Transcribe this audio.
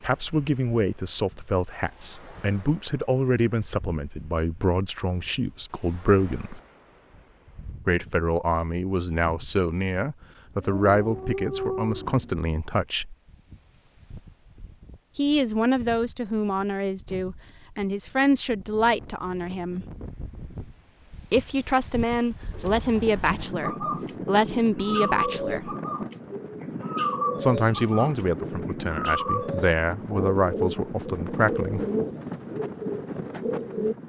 Caps were giving way to soft felt hats, and boots had already been supplemented by broad strong shoes called brogans. The great Federal army was now so near that the rival pickets were almost constantly in touch. He is one of those to whom honor is due, and his friends should delight to honor him. If you trust a man, let him be a bachelor. Let him be a bachelor. Sometimes he longed to be at the front with Lieutenant Ashby, there where the rifles were often crackling.